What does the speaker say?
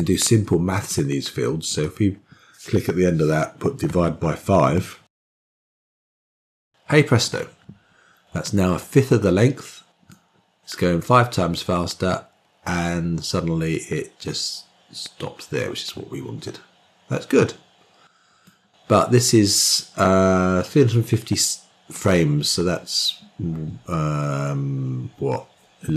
do simple maths in these fields. So if we click at the end of that, put divide by 5, hey presto, that's now 1/5 of the length. It's going 5 times faster, and suddenly it just stopped there, which is what we wanted. That's good. But this is 350 frames, so that's what,